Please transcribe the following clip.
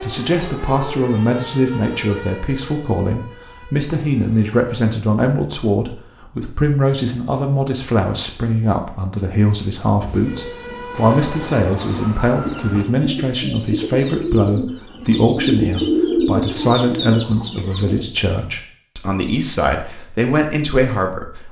To suggest the pastoral and meditative nature of their peaceful calling, Mr. Heenan is represented on emerald sward, with primroses and other modest flowers springing up under the heels of his half-boots, while Mr. Sayles is impelled to the administration of his favourite blow, the auctioneer, by the silent eloquence of a village church. On the east side, they went into a harbour,